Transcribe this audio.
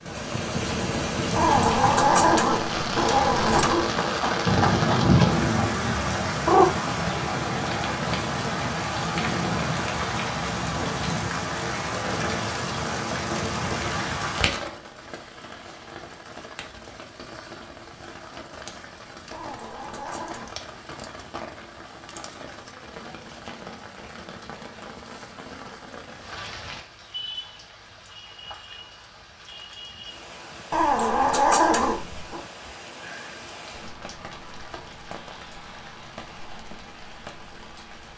(no speech)